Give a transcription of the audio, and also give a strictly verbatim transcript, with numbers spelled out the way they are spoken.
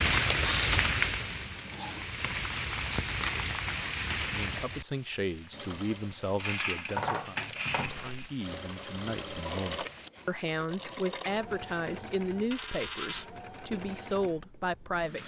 The encompassing shades to weave themselves into a denser context, turning eve into night in a moment. Hounds was advertised in the newspapers to be sold by private